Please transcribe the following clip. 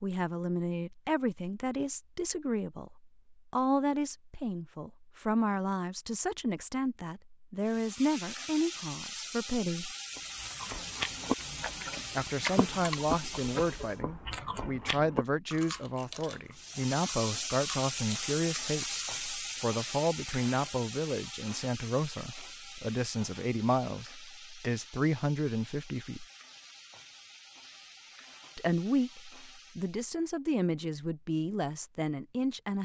We have eliminated everything that is disagreeable, all that is painful, from our lives to such an extent that there is never any cause for pity. After some time lost in word fighting, we tried the virtues of authority. The Napo starts off in furious haste, for the fall between Napo village and Santa Rosa, a distance of 80 miles, is 350 feet. And weak, the distance of the images would be less than 1.5 inches.